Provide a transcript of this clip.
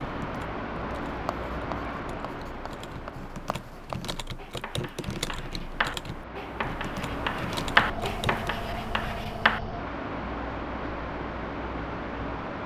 (no speech)